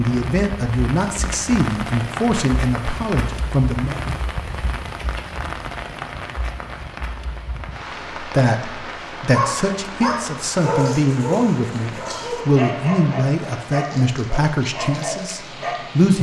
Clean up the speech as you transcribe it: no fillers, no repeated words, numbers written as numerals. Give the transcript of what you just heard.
in the event of your not succeeding in forcing an apology from the mother. That such hints of something being wrong with me will in any way affect Mr. Packer's chances, losing